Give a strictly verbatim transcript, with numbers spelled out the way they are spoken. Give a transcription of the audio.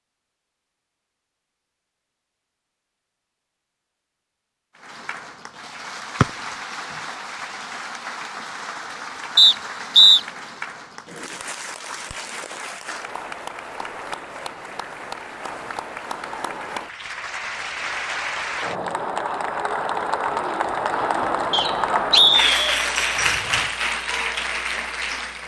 (no speech)